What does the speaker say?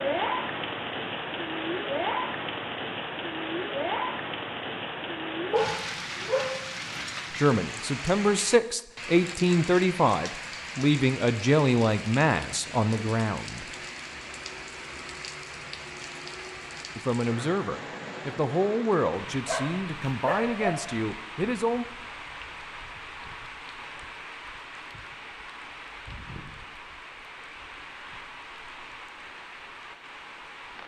Germany, September 6, 1835, leaving a jelly-like mass on the ground. From an observer, if the whole world should seem to combine against you, it is only...